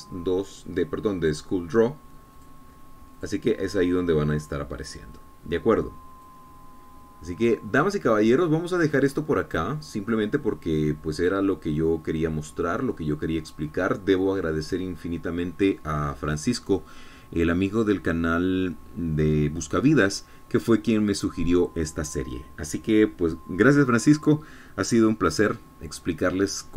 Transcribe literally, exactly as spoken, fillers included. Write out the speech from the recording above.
dos, de, perdón, de School Draw. Así que es ahí donde van a estar apareciendo. ¿De acuerdo? Así que, damas y caballeros, vamos a dejar esto por acá, simplemente porque pues era lo que yo quería mostrar, lo que yo quería explicar. Debo agradecer infinitamente a Francisco, el amigo del canal de Buscavidas, que fue quien me sugirió esta serie. Así que, pues, gracias Francisco, ha sido un placer explicarles